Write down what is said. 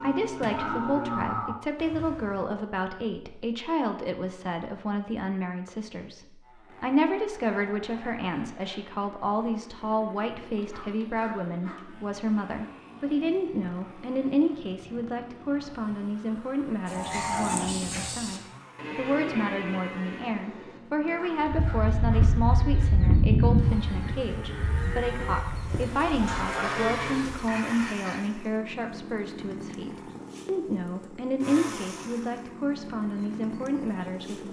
I disliked the whole tribe except a little girl of about 8, a child, it was said, of one of the unmarried sisters. I never discovered which of her aunts, as she called all these tall, white-faced, heavy-browed women, was her mother. But he didn't know, and in any case he would like to correspond on these important matters with one on the other side. The words mattered more than the air, for here we had before us not a small sweet singer, a goldfinch in a cage, but a cock, a fighting cock with well-trimmed comb and tail and a pair of sharp spurs to its feet. He didn't know, and in any case he would like to correspond on these important matters with